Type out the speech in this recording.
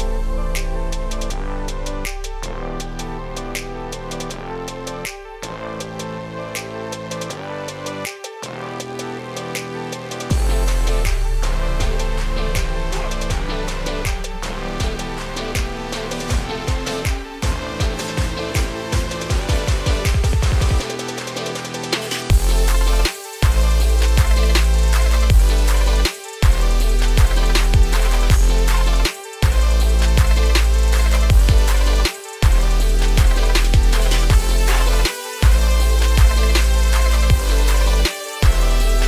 (no speech)